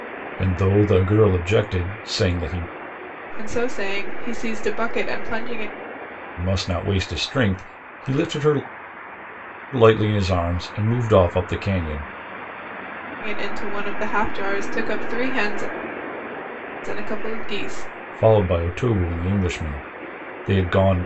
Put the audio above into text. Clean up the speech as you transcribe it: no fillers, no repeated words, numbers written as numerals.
And though the girl objected, saying that and so saying, he seized a bucket and plunging it, must not waste his strength, he lifted her lightly in his arms and moved off up the canyon. Into one of the half jars, took up 3 hens and a couple of geese, followed by Otobu and the Englishman. They had gone